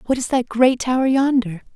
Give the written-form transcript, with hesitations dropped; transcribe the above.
What is that great tower yonder?